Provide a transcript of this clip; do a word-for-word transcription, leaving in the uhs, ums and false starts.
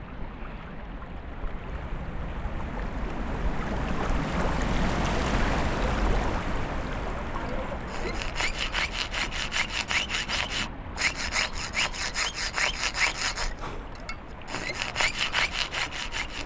(no speech)